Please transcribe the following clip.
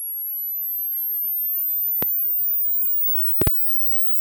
(no speech)